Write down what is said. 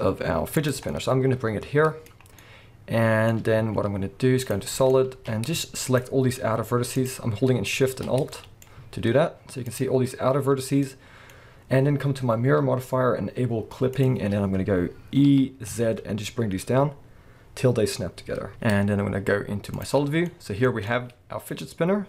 of our fidget spinner. So I'm going to bring it here. And then what I'm going to do is go into solid and just select all these outer vertices. I'm holding in Shift and Alt to do that. So you can see all these outer vertices. And then come to my mirror modifier, enable clipping, and then I'm going to go E, Z, and just bring these down till they snap together. And then I'm going to go into my solid view. So here we have our fidget spinner.